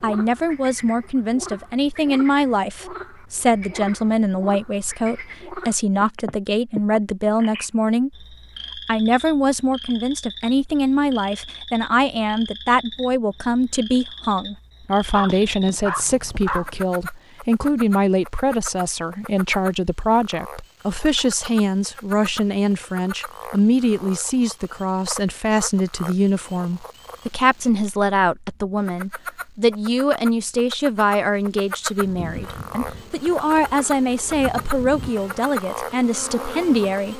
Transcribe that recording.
"I never was more convinced of anything in my life," said the gentleman in the white waistcoat, as he knocked at the gate and read the bill next morning. "I never was more convinced of anything in my life than I am that boy will come to be hung. Our foundation has had 6 people killed, including my late predecessor in charge of the project." Officious hands, Russian and French, immediately seized the cross and fastened it to the uniform. "The captain has let out at the woman that you and Eustacia Vi are engaged to be married, and that you are, as I may say, a parochial delegate and a stipendiary